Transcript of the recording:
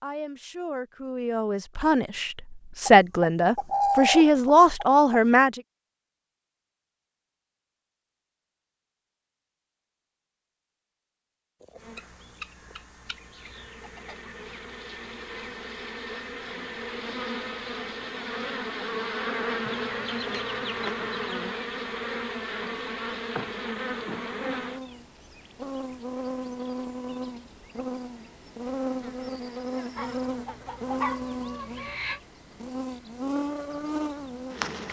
"I am sure Coo ee oh is punished," said Glinda, "for she has lost all her magic